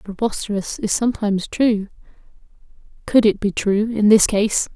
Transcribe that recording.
preposterous is sometimes true. Could it be true in this case?